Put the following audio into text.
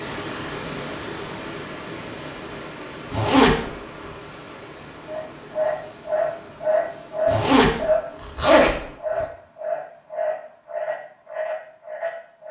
(no speech)